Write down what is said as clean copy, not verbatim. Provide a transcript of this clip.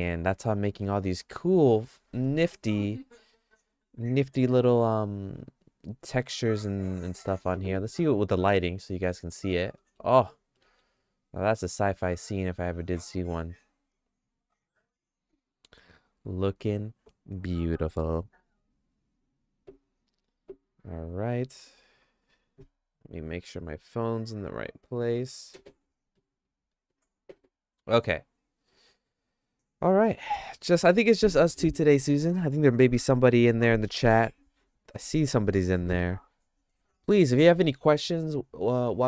And that's how I'm making all these cool, nifty little textures and stuff on here. Let's see it with the lighting so you guys can see it. Oh, now that's a sci-fi scene if I ever did see one. Looking beautiful. All right. Let me make sure my phone's in the right place. Okay. All right. I think it's just us two today, Susan. I think there may be somebody in there in the chat. I see somebody's in there. Please, if you have any questions,